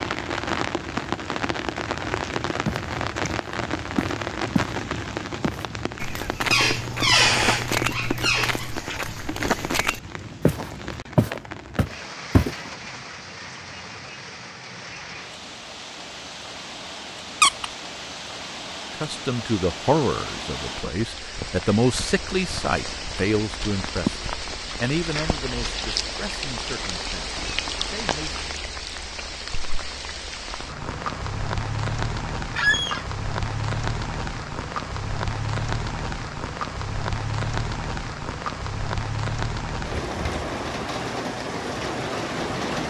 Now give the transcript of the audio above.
Accustomed to the horrors of the place, that the most sickly sight fails to impress them, and even under the most distressing circumstances, they hate